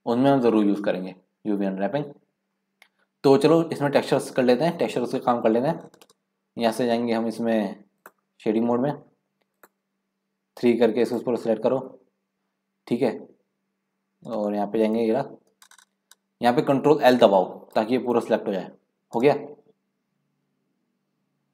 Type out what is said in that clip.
उनमें हम ज़रूर यूज़ करेंगे यूवी अनरैपिंग। तो चलो इसमें टेक्सचर्स कर लेते हैं, टेक्सचर्स का काम कर लेते हैं। यहाँ से जाएंगे हम इसमें शेडिंग मोड में, 3 करके इसको उस पर सेलेक्ट करो, ठीक है। और यहाँ पे जाएंगे ये रहा, यहाँ पे Ctrl L दबाओ ताकि ये पूरा सेलेक्ट हो जाए। हो गया।